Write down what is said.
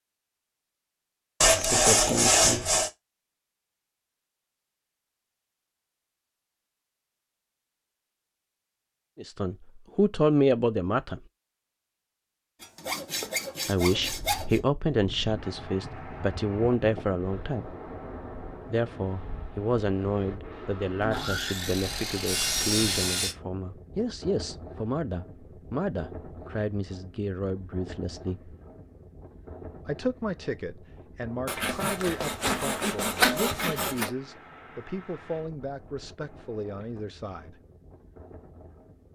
Who told me about the matter? I wish. He opened and shut his fist, but he won't die for a long time. Therefore, he was annoyed that the latter should benefit to the exclusion of the former. Yes, for murder. Murder, cried Mrs. Gilroy breathlessly. I took my ticket and marched proudly up the platform with my cheeses, the people falling back respectfully on either side.